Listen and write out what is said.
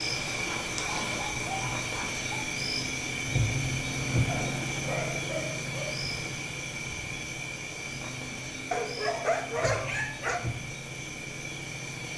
(no speech)